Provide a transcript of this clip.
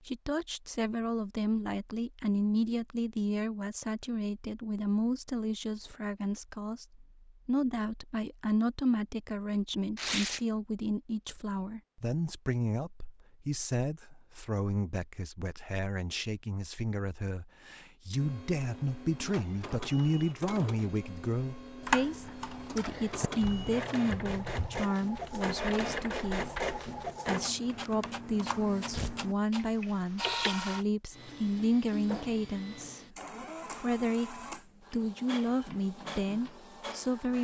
She touched several of them lightly, and immediately the air was saturated with a most delicious fragrance caused, no doubt, by an automatic arrangement concealed within each flower. Then, springing up, he said, throwing back his wet hair and shaking his finger at her, "You dared not betray me, but you nearly drowned me, wicked girl." Face, with its indefinable charm, was raised to his, as she dropped these words one by one from her lips in lingering cadence. "Frederick, do you love me, then, so very